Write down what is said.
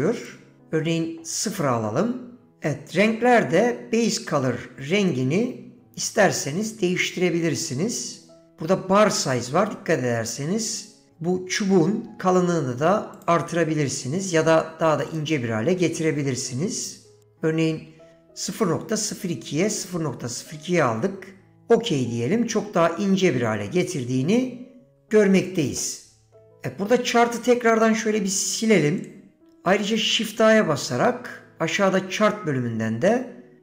Örneğin 0 alalım. Evet, renklerde base color rengini isterseniz değiştirebilirsiniz. Burada bar size var. Dikkat ederseniz bu çubuğun kalınlığını da artırabilirsiniz ya da daha da ince bir hale getirebilirsiniz. Örneğin 0.02'ye 0.02'ye aldık. OK diyelim. Çok daha ince bir hale getirdiğini görmekteyiz. Evet, burada chart'ı tekrardan şöyle bir silelim. Ayrıca Shift A'ya basarak aşağıda chart bölümünden de